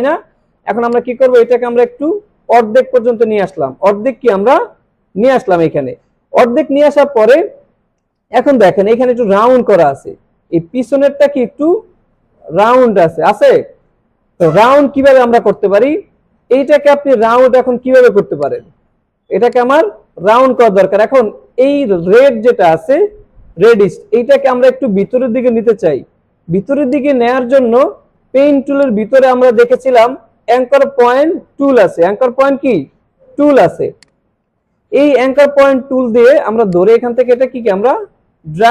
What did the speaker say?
না। এখন আমরা কি করব, এটাকে আমরা একটু অর্ধেক পর্যন্ত নিয়ে আসলাম। অর্ধেক কি আমরা নিয়ে আসলাম এখানে। অর্ধেক নিয়ে আসার পরে এখন দেখেন এখানে একটু রাউন্ড করা আছে, এই পিছনেরটা কি একটু রাউন্ড আছে। তো রাউন্ড কিভাবে আমরা করতে পারি, এইটাকে আপনি রাউন্ড এখন কিভাবে করতে পারেন, এটাকে আমার রাউন্ড করা দরকার। এখন এই রেড যেটা আছে রেডিশ, এইটাকে আমরা একটু ভিতরের দিকে নিতে চাই। ভিতরের দিকে নেয়ার জন্য পেইন টুলের ভিতরে আমরা দেখেছিলাম অ্যাঙ্কর পয়েন্ট টুল আছে। অ্যাঙ্কর পয়েন্ট কি টুল আছে। এই অ্যাঙ্কর পয়েন্ট টুল দিয়ে আমরা ধরে এখান থেকে এটা কি আমরা